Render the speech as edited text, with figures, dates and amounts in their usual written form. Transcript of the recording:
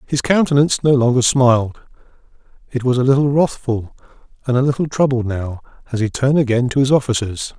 His countenance no longer smiled. It was a little wrathful, and a little troubled now, as he turned again to his officers.